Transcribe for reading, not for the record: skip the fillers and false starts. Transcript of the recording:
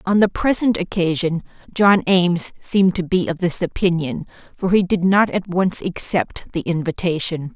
On the present occasion, John Ames seemed to be of this opinion, for he did not at once accept the invitation.